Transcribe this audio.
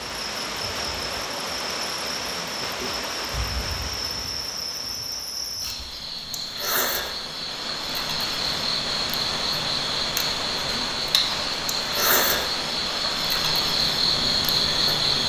(no speech)